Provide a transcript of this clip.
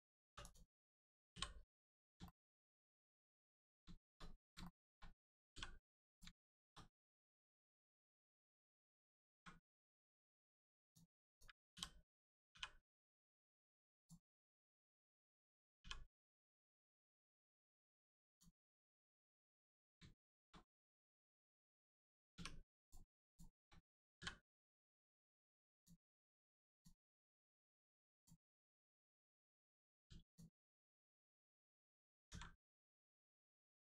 (no speech)